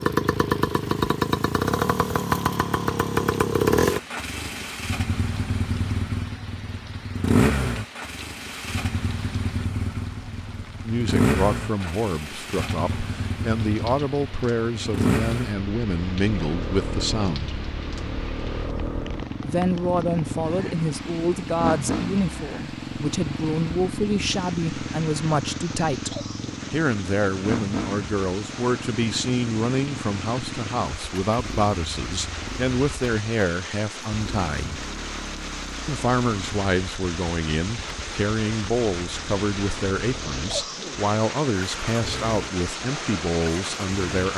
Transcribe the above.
Music brought from Horeb struck up, and the audible prayers of men and women mingled with the sound. Then Rawdon followed in his old guard's uniform, which had grown woefully shabby and was much too tight. Here and there women or girls were to be seen running from house to house without bodices and with their hair half untied. The farmers' wives were going in, carrying bowls covered with their aprons, while others passed out with empty bowls under their